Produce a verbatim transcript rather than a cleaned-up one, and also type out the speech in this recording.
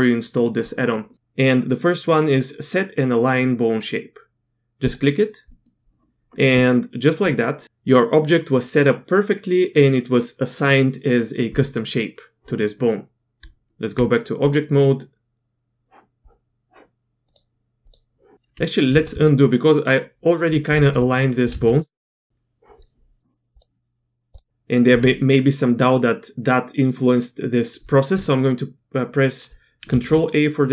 you install this add-on. And the first one is set and align bone shape. Just click it. And just like that, your object was set up perfectly and it was assigned as a custom shape to this bone. Let's go back to object mode. Actually, let's undo because I already kind of aligned this bone. And there may be some doubt that that influenced this process. So I'm going to uh, press control A for this.